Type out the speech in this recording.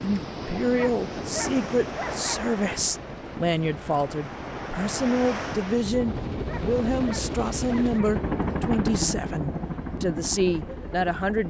"Imperial Secret Service," Lanyard faltered. "Personal Division, Wilhelmstrasse number 27." "To the sea, not 100